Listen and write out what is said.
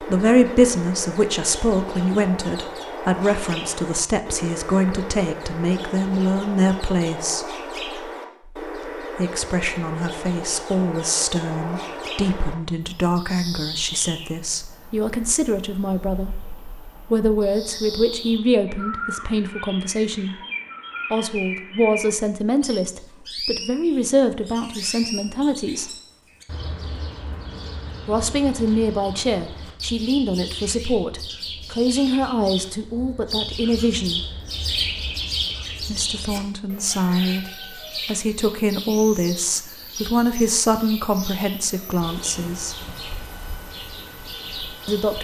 The very business of which I spoke when you entered had reference to the steps he is going to take to make them learn their place. The expression on her face, always stern, deepened into dark anger as she said this. "You are considerate of my brother," were the words with which he reopened this painful conversation. Oswald was a sentimentalist, but very reserved about his sentimentalities. Grasping at a nearby chair, she leaned on it for support, closing her eyes to all but that inner vision. Mr. Thornton sighed as he took in all this with one of his sudden comprehensive glances. The doctor